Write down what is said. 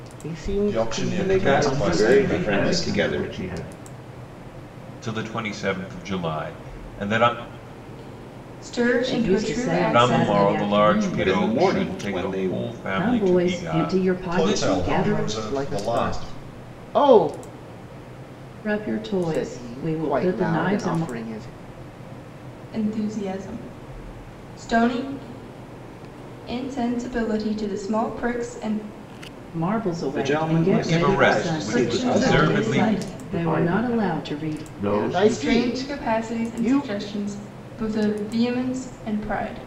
He seems the auctioneer got very different this together till the 27th of July, and that on stirred into a true accent. On the morrow, the large pirogue should take the whole family to Igad. Empty your pockets and gather like a spot. Oh! Wrap your toys. We will put the knives on. Enthusiasm. Stony insensibility to the small pricks and marbles away. The gentleman must give a rest, which was deservedly. They were not allowed to read. No. Strange capacities and suggestions with a vehemence and pride.